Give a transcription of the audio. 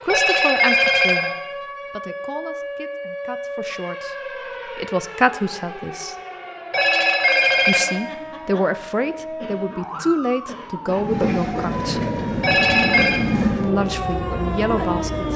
Christopher and Katrina, but they call us Kit and Kat for short. It was Kat who said this. You see, they were afraid they would be too late to go with the milk carts. Lunch for you in a yellow basket.